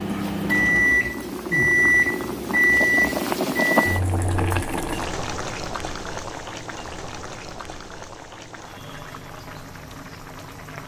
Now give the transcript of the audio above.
(no speech)